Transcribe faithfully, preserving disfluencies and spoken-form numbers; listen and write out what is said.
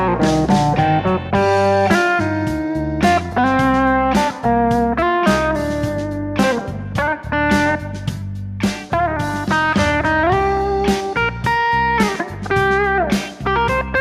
(no speech)